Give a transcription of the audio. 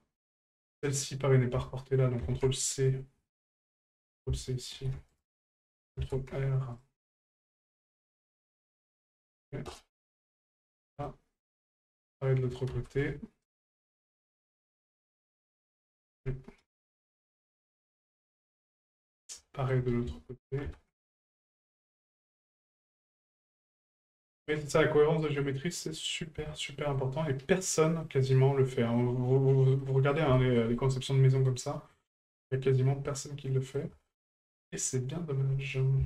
Celle-ci, pareil, n'est pas reportée là, donc CTRL-C. CTRL-C ici. CTRL-R. Okay. Ah. Pareil de l'autre côté. Pareil de l'autre côté. Mais c'est ça, la cohérence de géométrie, c'est super important et personne quasiment le fait. Hein. Vous regardez hein, les conceptions de maisons comme ça, il n'y a quasiment personne qui le fait. Et c'est bien dommage.